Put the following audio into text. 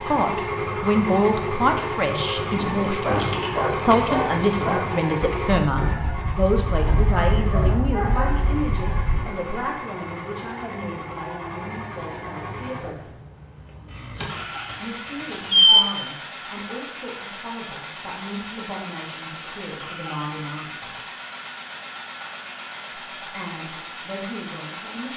Cod, when boiled quite fresh, is watery. Salting a little renders it firmer. Those places I easily knew by the images of the black lines which I had made by a hand set on paper. Mysterious and wild, and all sorts of horrible but mental abominations occur to the mind and answer. And though he was